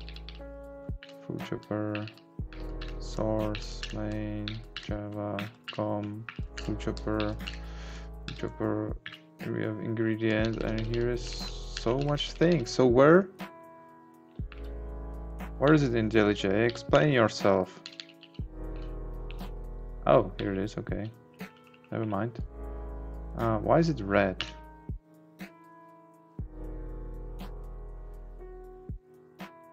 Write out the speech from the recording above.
FoodChopper, source, main, Java, com, FoodChopper. Here we have ingredients, and here is so much things. So where is it, IntelliJ? Explain yourself. Oh, here it is. Okay, never mind. Why is it red?